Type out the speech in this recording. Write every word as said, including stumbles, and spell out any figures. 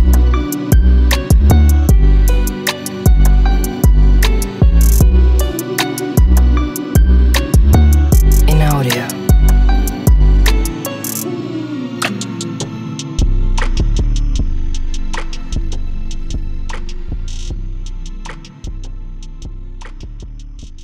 (no speech)